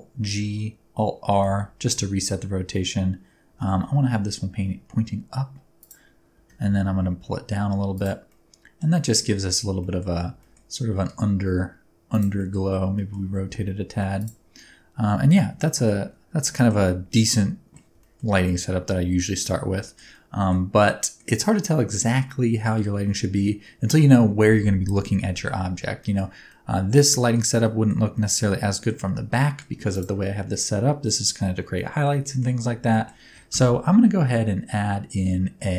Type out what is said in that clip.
G, Alt R, just to reset the rotation. I want to have this one pointing up, and then I'm going to pull it down a little bit. And that just gives us a little bit of a sort of an underglow. Maybe we rotate it a tad. And yeah, that's kind of a decent lighting setup that I usually start with. But it's hard to tell exactly how your lighting should be until you know where you're going to be looking at your object. You know, this lighting setup wouldn't look necessarily as good from the back because of the way I have this set up. This is kind of to create highlights and things like that. So I'm going to go ahead and add in